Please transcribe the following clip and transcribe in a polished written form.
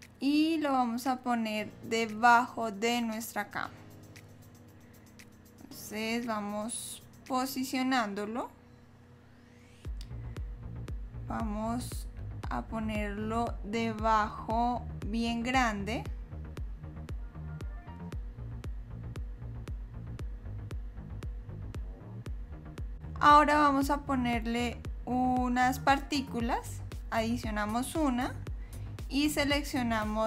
y lo vamos a poner debajo de nuestra cama. Entonces vamos posicionándolo. Vamos a ponerlo debajo bien grande. Ahora vamos a ponerle unas partículas, adicionamos una y seleccionamos